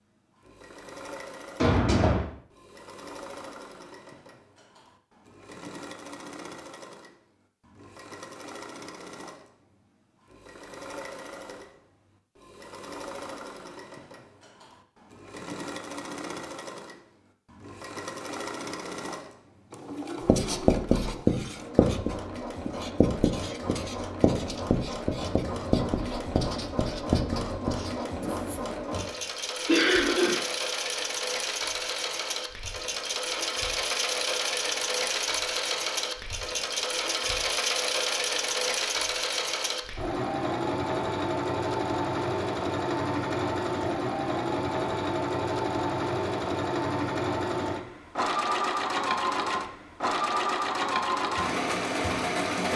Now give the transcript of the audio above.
(no speech)